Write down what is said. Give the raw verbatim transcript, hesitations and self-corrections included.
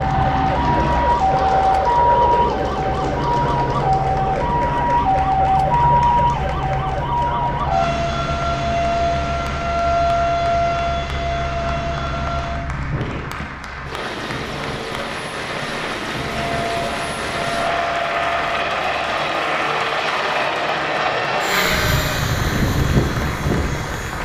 (no speech)